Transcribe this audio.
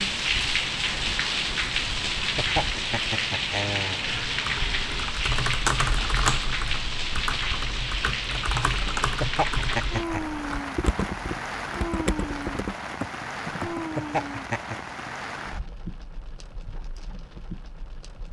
(no speech)